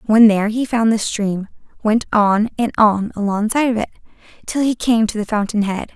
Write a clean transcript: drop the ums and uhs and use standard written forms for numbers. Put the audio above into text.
When there he found the stream, went on and on alongside of it, till he came to the fountain head.